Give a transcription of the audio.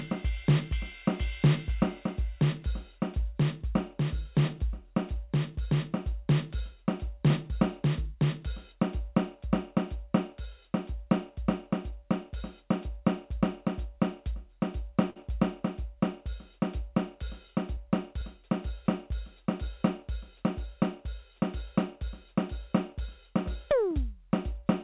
(no speech)